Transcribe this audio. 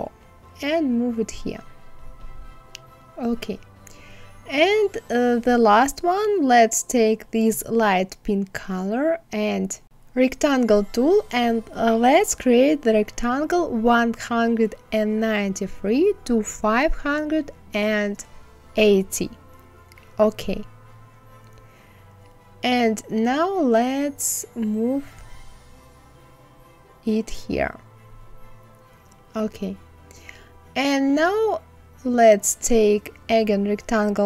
and move it here. Okay, and the last one, let's take this light pink color and rectangle tool, and let's create the rectangle 193 to 580. Okay, and now let's move it here. Okay, and now let's take again rectangle